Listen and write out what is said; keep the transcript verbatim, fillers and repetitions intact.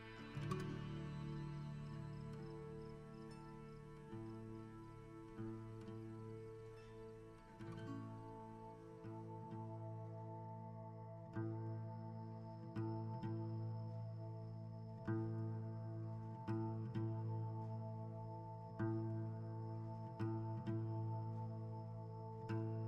(no speech)